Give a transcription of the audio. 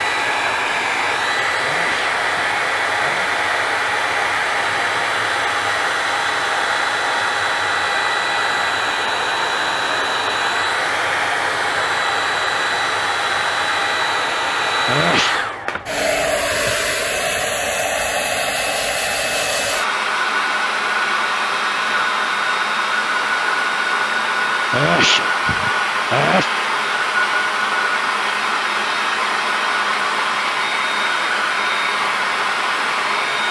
(no speech)